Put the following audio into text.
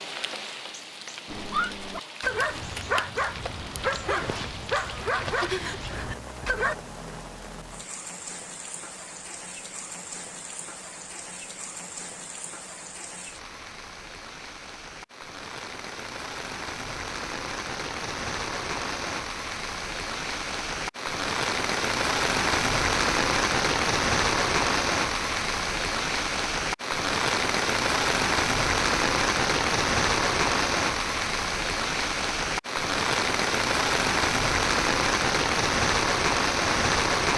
(no speech)